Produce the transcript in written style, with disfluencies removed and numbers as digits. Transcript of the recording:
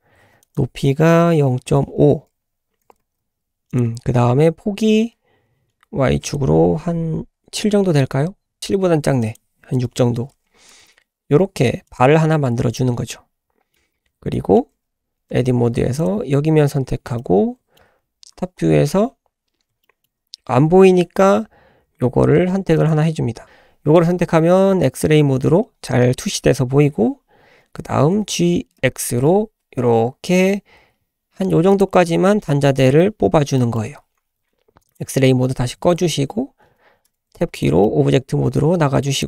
높이가 0.5. 그 다음에 폭이 Y축으로 한 7 정도 될까요? 7보단 작네. 한 6 정도. 요렇게 발을 하나 만들어 주는 거죠. 그리고 에딧 모드에서 여기면 선택하고 탑뷰에서 안 보이니까 요거를 선택을 하나 해줍니다. 요거를 선택하면 엑스레이 모드로 잘 투시돼서 보이고, 그 다음 GX로 이렇게 한 요 정도까지만 단자대를 뽑아주는 거예요. 엑스레이 모드 다시 꺼주시고 탭 키로 오브젝트 모드로 나가주시고,